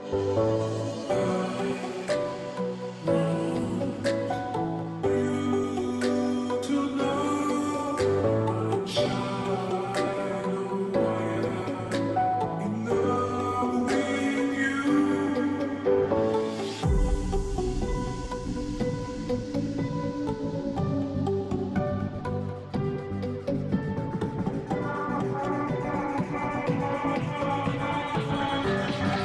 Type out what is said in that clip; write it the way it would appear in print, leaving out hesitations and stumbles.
(no speech)